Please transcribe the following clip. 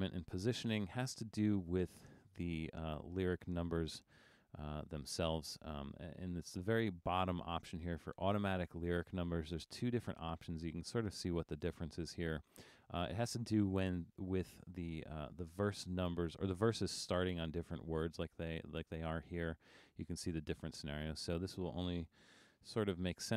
and positioning has to do with the lyric numbers themselves, and it's the very bottom option here for automatic lyric numbers. There's two different options. You can sort of see what the difference is here. It has to do with the verse numbers, or the verses starting on different words like they are here. You can see the different scenarios. So this will only sort of make sense